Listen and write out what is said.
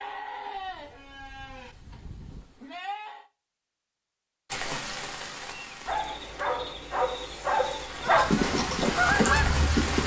(no speech)